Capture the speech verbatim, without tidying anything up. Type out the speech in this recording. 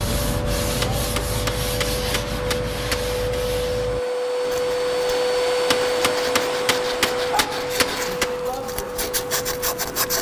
(no speech)